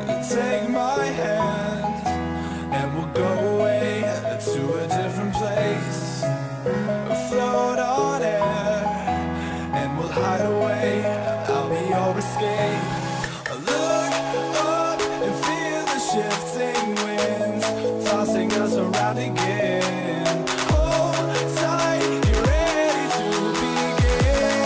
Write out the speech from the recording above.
Take my hand and we'll go away to a different place, float on air and we'll hide away. I'll be your escape. Look up and feel the shifting winds tossing us around again.